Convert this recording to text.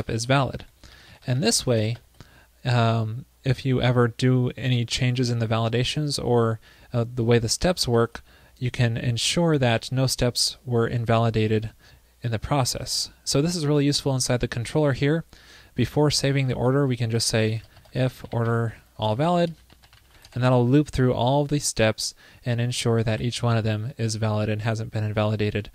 is valid. And this way, if you ever do any changes in the validations or the way the steps work, you can ensure that no steps were invalidated in the process. So this is really useful inside the controller here. Before saving the order, we can just say if order all valid, and that'll loop through all of these steps and ensure that each one of them is valid and hasn't been invalidated